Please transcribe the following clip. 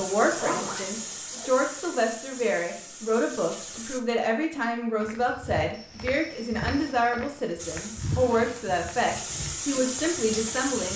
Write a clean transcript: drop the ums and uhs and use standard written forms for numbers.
war, for instance, George Sylvester Viereck wrote a book to prove that every time Roosevelt said, "Viereck is an undesirable citizen," or words to that effect, he was simply dissembling